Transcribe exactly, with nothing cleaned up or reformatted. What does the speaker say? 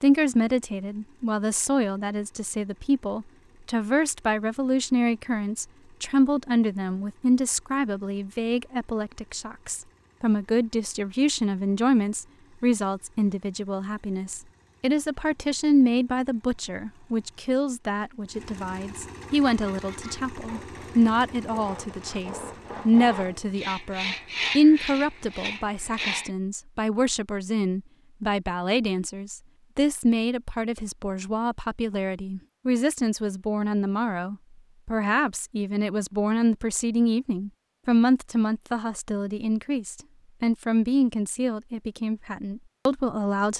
Thinkers meditated, while the soil, that is to say the people, traversed by revolutionary currents, trembled under them with indescribably vague epileptic shocks. From a good distribution of enjoyments results individual happiness. It is a partition made by the butcher, which kills that which it divides. He went a little to chapel, not at all to the chase, never to the opera, incorruptible by sacristans, by worshippers in, by ballet dancers. This made a part of his bourgeois popularity. Resistance was born on the morrow. Perhaps even it was born on the preceding evening. From month to month the hostility increased, and from being concealed it became patent. The world will allow to